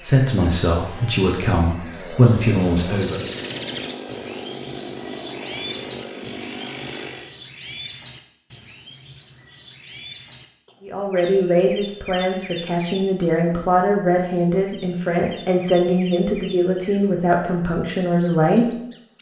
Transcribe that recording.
said to myself that you would come when the funeral was over. He already laid his plans for catching the daring plotter red-handed in France and sending him to the guillotine without compunction or delay.